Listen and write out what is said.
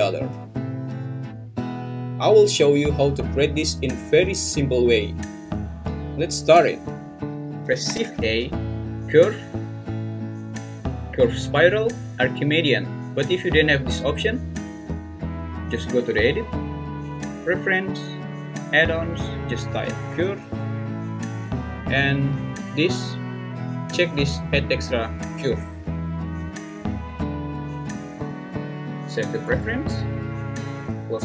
other. I will show you how to create this in very simple way. Let's start it. Press Shift A, curve spiral, Archimedean. But if you don't have this option, just go to the edit, preference, add-ons, just type curve, and check this add extra curve. Save the preference.